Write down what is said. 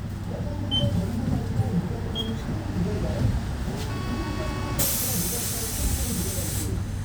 (no speech)